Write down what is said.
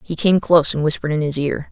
He came close and whispered in his ear,